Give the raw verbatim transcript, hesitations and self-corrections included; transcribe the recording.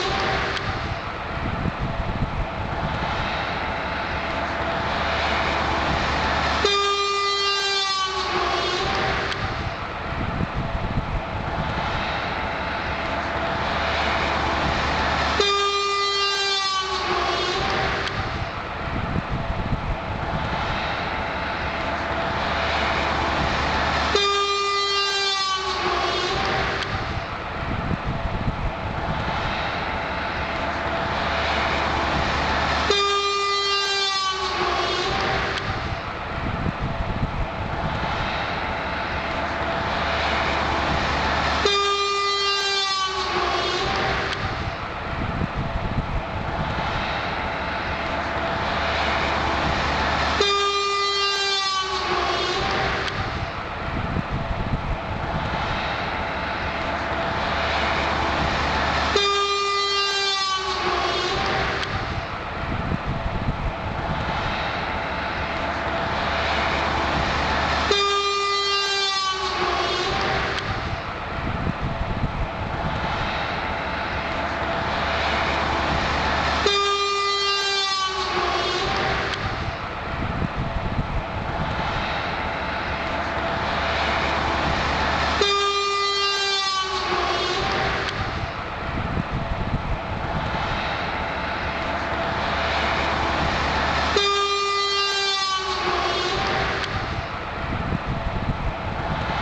(no speech)